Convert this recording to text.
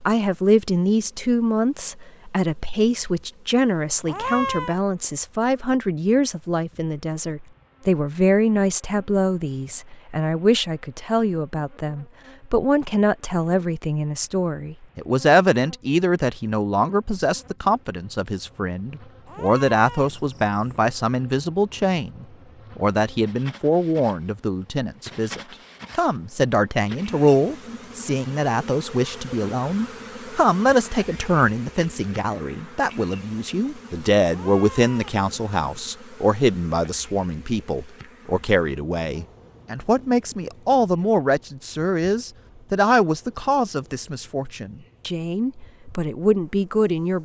I have lived in these 2 months at a pace which generously counterbalances 500 years of life in the desert. They were very nice tableaux, these, and I wish I could tell you about them, but one cannot tell everything in a story. It was evident either that he no longer possessed the confidence of his friend, or that Athos was bound by some invisible chain, or that he had been forewarned of the lieutenant's visit. "Come," said D'Artagnan to Raoul, seeing that Athos wished to be alone. "Come, let us take a turn in the fencing gallery. That will amuse you." The dead were within the council house, or hidden by the swarming people, or carried away. "And what makes me all the more wretched, sir, is that I was the cause of this misfortune." "Jane, but it wouldn't be good in your